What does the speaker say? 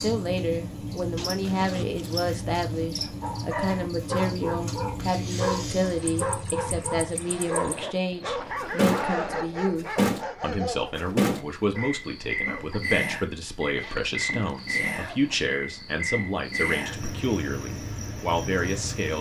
Till later, when the money habit is well established, a kind of material having no utility except as a medium of exchange may come to be used. Found himself in a room which was mostly taken up with a bench for the display of precious stones, a few chairs, and some lights arranged peculiarly, while various scales